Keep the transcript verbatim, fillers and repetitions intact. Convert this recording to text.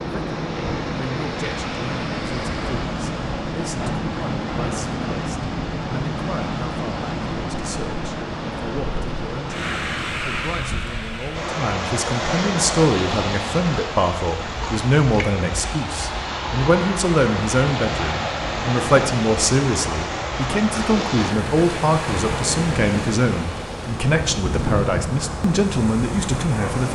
When no objection to any exotic foods, listened to the plan of bicycle quest and inquired how far back he was to search for what particular entity. But Bryce was wondering all the time if his companion's story of having a friend at Barthorpe was no more than an excuse, and when he was alone in his own bedroom, and reflecting more seriously, he came to the conclusion that old Harker was up to some game of his own, in connection with the Paradise Mist, and gentleman that used to come here for the